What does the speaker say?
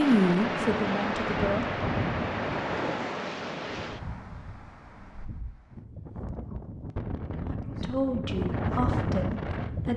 you, said the man to the girl. I've told you often